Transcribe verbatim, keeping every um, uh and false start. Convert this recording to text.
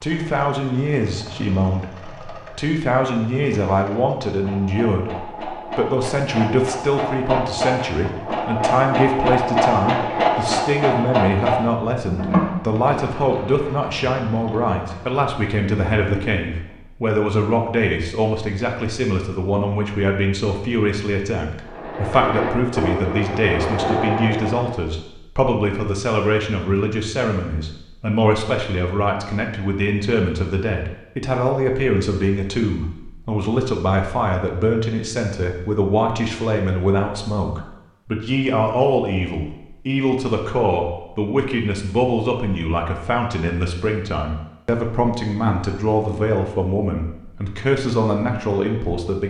Two thousand years, she moaned. Two thousand years have I wanted and endured. But though century doth still creep on to century, and time give place to time, the sting of memory hath not lessened. The light of hope doth not shine more bright. At last we came to the head of the cave, where there was a rock dais almost exactly similar to the one on which we had been so furiously attacked, a fact that proved to me that these dais must have been used as altars, probably for the celebration of religious ceremonies, and more especially of rites connected with the interment of the dead. It had all the appearance of being a tomb, and was lit up by a fire that burnt in its centre with a whitish flame and without smoke. But ye are all evil, evil to the core. The wickedness bubbles up in you like a fountain in the springtime, ever prompting man to draw the veil from woman, and curses on the natural impulse that